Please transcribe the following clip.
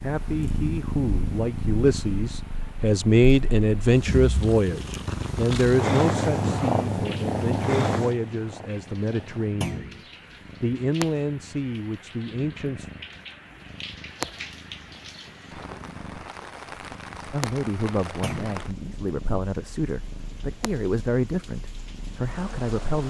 Happy he who, like Ulysses, has made an adventurous voyage, and there is no such sea for adventurous voyages as the Mediterranean, the inland sea which the ancients... A lady who loves one man can easily repel another suitor, but here it was very different, for how could I repel